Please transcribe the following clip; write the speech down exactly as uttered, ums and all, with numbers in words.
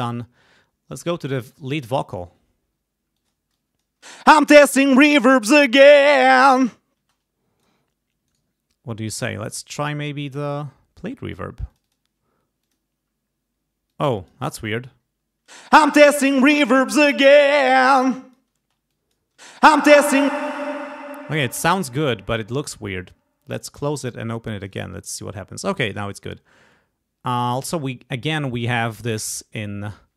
done. Let's go to the lead vocal. I'm testing reverbs again. What do you say? Let's try maybe the plate reverb. Oh, that's weird. I'm testing reverbs again. I'm testing. Okay, it sounds good, but it looks weird. Let's close it and open it again. Let's see what happens. Okay, now it's good. Uh, also, we again we have this in